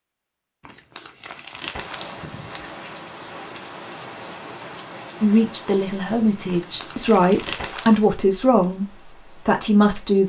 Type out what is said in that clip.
Reached the little hermitage. Is right, and what is wrong? That he must do